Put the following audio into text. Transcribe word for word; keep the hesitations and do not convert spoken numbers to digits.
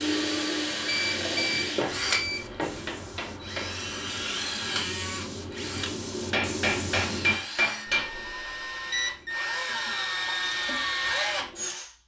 (no speech)